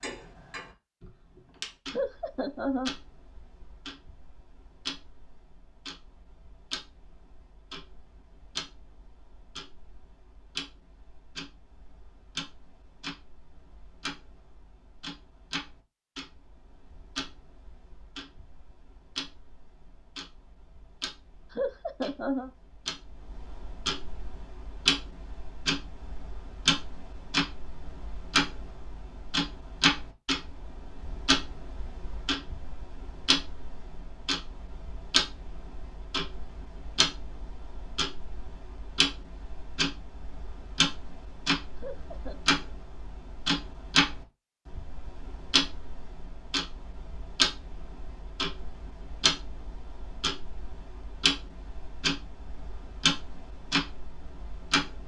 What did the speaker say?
(no speech)